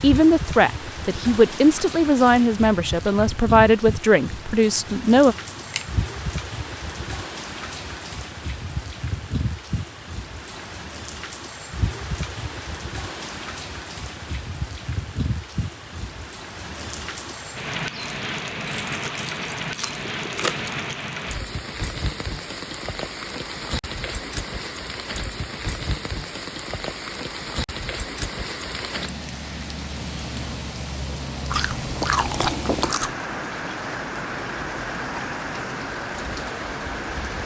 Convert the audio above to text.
Even the threat that he would instantly resign his membership unless provided with drink produced no effect.